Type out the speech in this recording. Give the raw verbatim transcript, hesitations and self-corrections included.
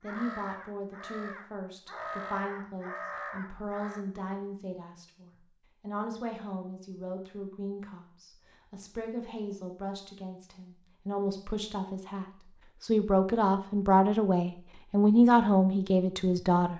Then he brought forward the two first, the fine clothes, and pearls and diamonds they had asked for; and on his way home, as he rode through a green copse, a sprig of hazel brushed against him, and almost pushed off his hat. So he broke it off and brought it away, and when he got home he gave it to his daughter.